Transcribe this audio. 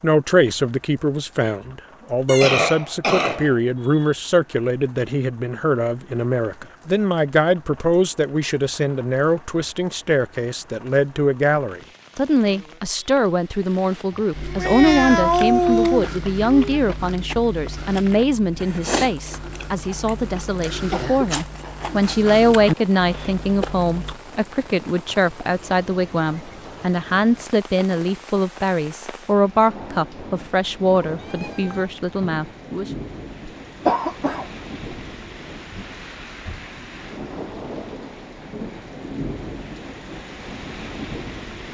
No trace of the keeper was found, although at a subsequent period rumors circulated that he had been heard of in America. Then my guide proposed that we should ascend a narrow, twisting staircase that led to a gallery. Suddenly, a stir went through the mournful group as Onawandah came from the wood with a young deer upon his shoulders and amazement in his face as he saw the desolation before him. When she lay awake at night thinking of home, a cricket would chirp outside the wigwam, and a hand slip in a leaf full of berries, or a bark cup of fresh water for the feverish little mouth.